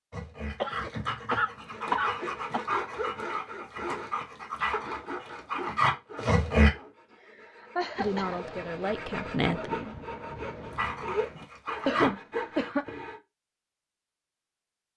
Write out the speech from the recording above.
Do not altogether like Captain Anthony.